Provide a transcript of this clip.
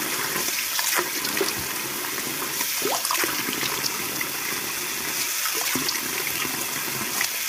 (no speech)